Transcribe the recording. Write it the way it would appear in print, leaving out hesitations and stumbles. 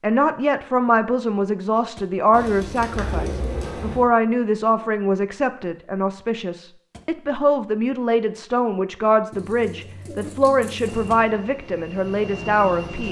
and not yet from my bosom was exhausted the ardor of sacrifice, before I knew this offering was accepted and auspicious. It behoved the mutilated stone which guards the bridge, that Florence should provide a victim in her latest hour of peace.